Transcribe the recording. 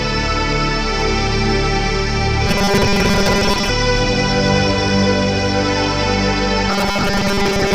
(no speech)